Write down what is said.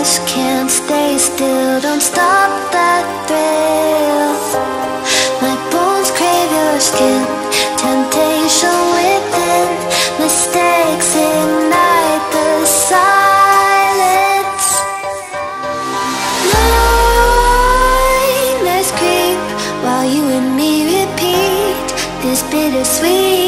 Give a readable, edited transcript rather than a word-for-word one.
Can't stay still, don't stop that thrill. My bones crave your skin, temptation within. Mistakes ignite the silence. Nightmares creep while you and me repeat this bittersweet